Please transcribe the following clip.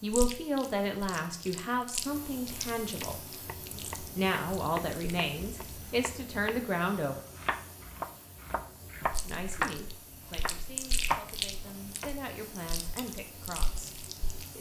You will feel that at last you have something tangible. Now all that remains is to turn the ground over. Nice and neat. Plant your seeds, cultivate them, thin out your plants, and pick crops.